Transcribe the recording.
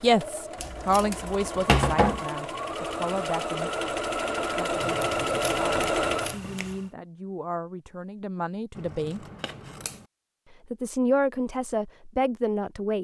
Yes, Carling's voice was excited now. The color back in it. You mean that you are returning the money to the bank? That the Signora Contessa begged them not to wait.